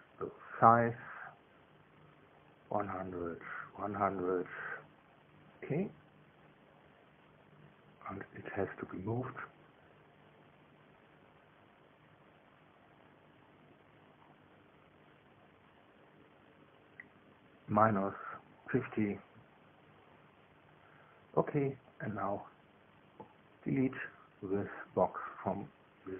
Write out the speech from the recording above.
So 5, 100, 100, okay, and it has to be moved. Minus 50, okay, and now delete this box from this